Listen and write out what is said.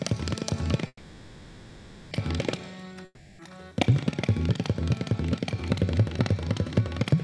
(no speech)